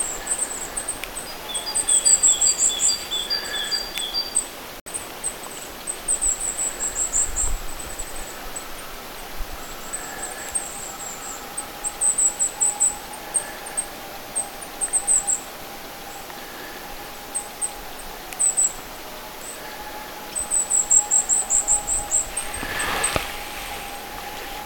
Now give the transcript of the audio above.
(no speech)